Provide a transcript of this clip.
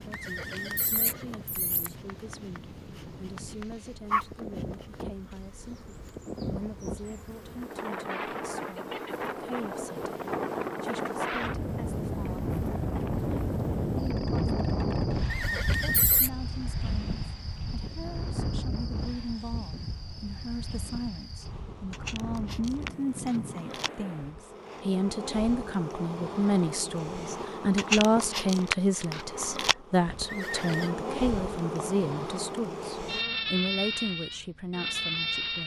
smoking effluent through his window, and as soon as it entered the room, he came Hyacinth. When the vizier brought him to interpret the scroll, the caliph said to him, "She shall speak as the flower of the mountain's silence, and hers shall be the breathing balm, and hers the silence, and the calm, mute and sensate things." He entertained the company with many stories, and at last came to his latest, that of turning the caliph and vizier into stools, in relating which he pronounced the magic word.